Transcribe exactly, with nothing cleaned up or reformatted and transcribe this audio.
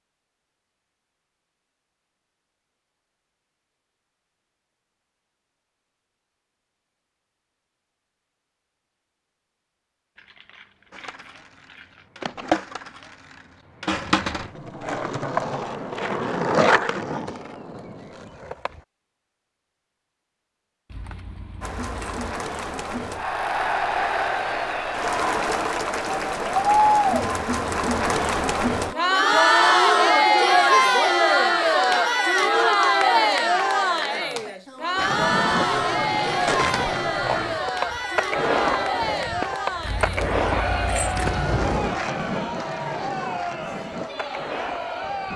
(no speech)